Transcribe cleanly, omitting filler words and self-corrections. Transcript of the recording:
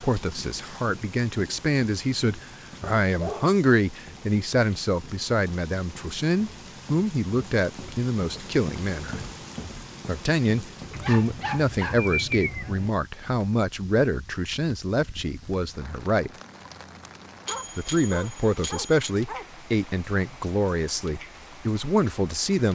Porthos's heart began to expand as he said, "I am hungry," and he sat himself beside Madame Truchen, whom he looked at in the most killing manner. D'Artagnan, whom nothing ever escaped, remarked how much redder Truchen's left cheek was than her right. The three men, Porthos especially, ate and drank gloriously. It was wonderful to see them